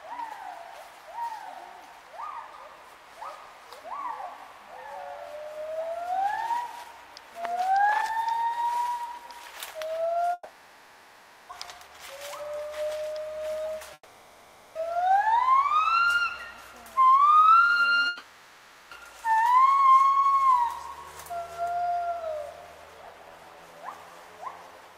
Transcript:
(no speech)